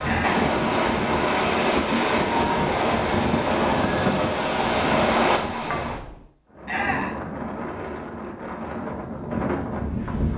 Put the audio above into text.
(no speech)